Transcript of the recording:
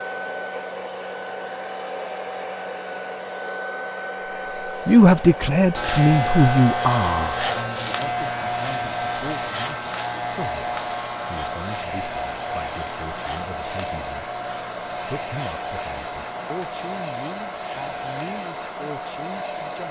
You have declared to me who you are. Alfred supplied that before Arthur, who was going to be freed by good fortune overtaking him, put him up to Arthur, or chewing reeds add new misfortunes to